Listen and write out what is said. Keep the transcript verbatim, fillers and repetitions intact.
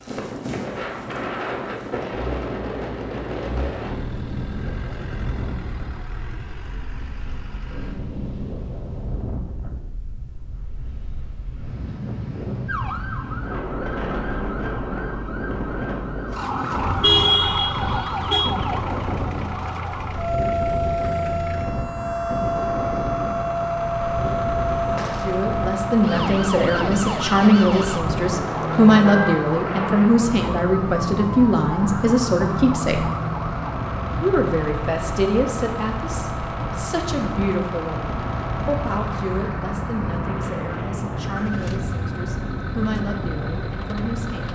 Less than nothing, said Aramis, a charming little seamstress, whom I love dearly, and from whose hand I requested a few lines, as a sort of keepsake. You are very fastidious, said Athos. Such a beautiful woman. Oh, pardieu, less than nothing, said Aramis, a charming little seamstress, whom I love dearly, and from whose hand